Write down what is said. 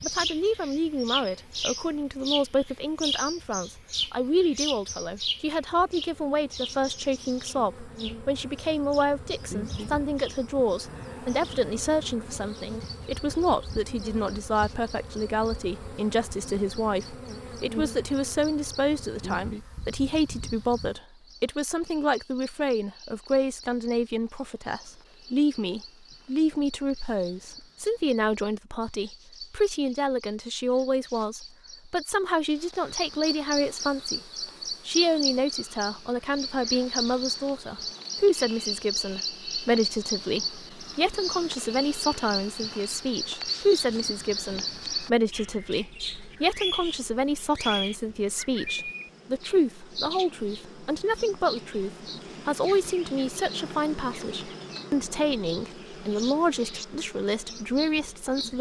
But I believe I'm legally married, according to the laws both of England and France. I really do, old fellow. She had hardly given way to the first choking sob, when she became aware of Dixon standing at her drawers, and evidently searching for something. It was not that he did not desire perfect legality, in justice to his wife. It was that he was so indisposed at the time, that he hated to be bothered. It was something like the refrain of Gray's Scandinavian prophetess, leave me to repose. Cynthia now joined the party, pretty and elegant as she always was, but somehow she did not take Lady Harriet's fancy. She only noticed her on account of her being her mother's daughter. Who, said Mrs. Gibson, meditatively, yet unconscious of any satire in Cynthia's speech. Who, said Mrs. Gibson, meditatively, yet unconscious of any satire in Cynthia's speech. The truth, the whole truth, and nothing but the truth, has always seemed to me such a fine passage, entertaining, in the largest, literalist, dreariest sense of